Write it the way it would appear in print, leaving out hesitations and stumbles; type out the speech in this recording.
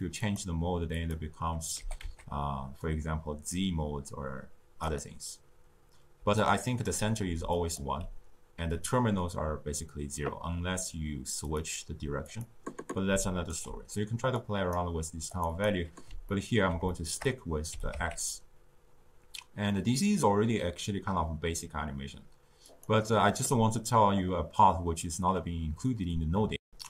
you change the mode, then it becomes, for example, Z mode or other things. But I think the center is always 1, and the terminals are basically 0 unless you switch the direction. But that's another story. So you can try to play around with this kind of value. But here I'm going to stick with the X. And this is already actually kind of a basic animation. But I just want to tell you a part which is not being included in the node.